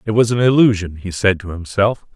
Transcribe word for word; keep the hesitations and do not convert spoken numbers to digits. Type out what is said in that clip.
It was an illusion, he said to himself.